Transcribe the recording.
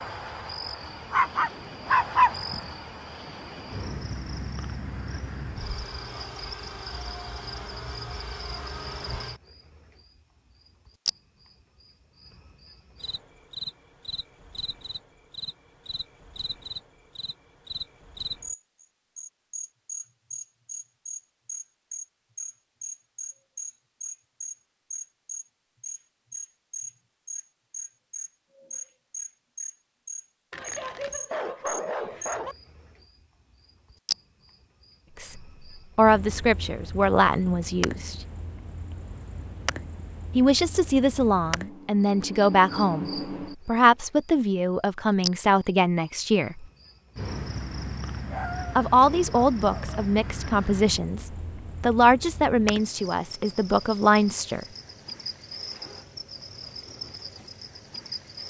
Or of the scriptures where Latin was used. He wishes to see the salon and then to go back home, perhaps with the view of coming south again next year. Of all these old books of mixed compositions, the largest that remains to us is the Book of Leinster.